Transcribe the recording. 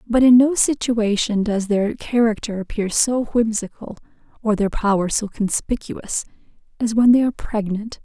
But in no situation does their character appear so whimsical or their power so conspicuous as when they are pregnant